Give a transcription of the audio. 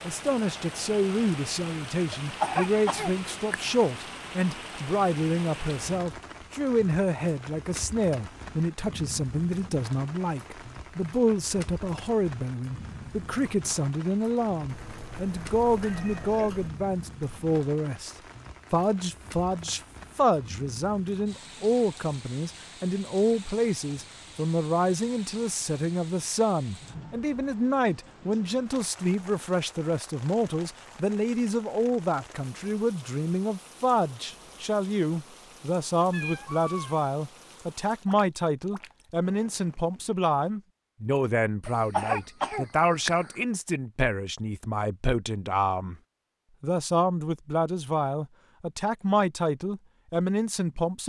Astonished at so rude a salutation, the great Sphinx stopped short, and, bridling up herself, drew in her head like a snail when it touches something that it does not like. The bull set up a horrid bellowing, the cricket sounded an alarm, and Gog and Magog advanced before the rest. Fudge, fudge, fudge resounded in all companies and in all places, from the rising until the setting of the sun, and even at night, when gentle sleep refreshed the rest of mortals, the ladies of all that country were dreaming of fudge. Shall you, thus armed with bladders vile, attack my title, eminence and pomp sublime? Know then, proud knight, that thou shalt instant perish neath my potent arm. Thus armed with bladders vile, attack my title, eminence and pomp sublime.